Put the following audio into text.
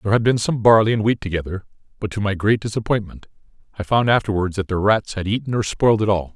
There had been some barley and wheat together, but to my great disappointment, I found afterwards that the rats had eaten or spoiled it all.